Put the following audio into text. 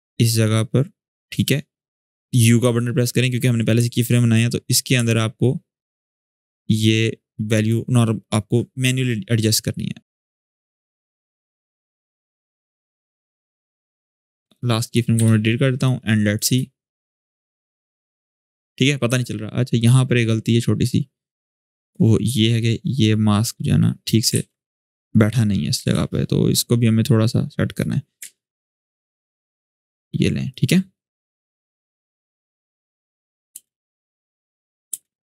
इस जगह पर, ठीक है, यू का बटन प्रेस करें क्योंकि हमने पहले से की फ्रेम बनाया, तो इसके अंदर आपको ये वैल्यू नॉर्मल आपको मैन्युअली एडजस्ट करनी है। लास्ट की फ्रेम को मैं डिलीट कर देता हूँ एंड लेट्स सी, ठीक है, पता नहीं चल रहा। अच्छा, यहाँ पर एक गलती है छोटी सी, वो ये है कि ये मास्क जो है ना ठीक से बैठा नहीं है इस जगह पे, तो इसको भी हमें थोड़ा सा सेट करना है। ये लें, ठीक है,